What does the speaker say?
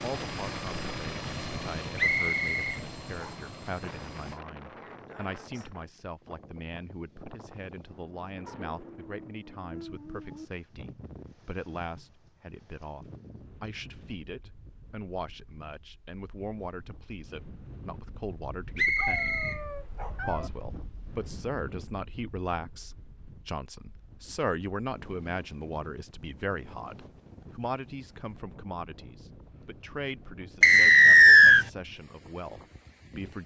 All the plot observations I had ever heard made of him as character crowded into my mind, and I seemed to myself like the man who had put his head into the lion's mouth a great many times with perfect safety, but at last had it bit off. I should feed it, and wash it much, and with warm water to please it, not with cold water to give it pain. Boswell. But, sir, does not heat relax? Johnson. Sir, you are not to imagine the water is to be very hot. Commodities come from commodities, but trade produces no capital accession of wealth. Be for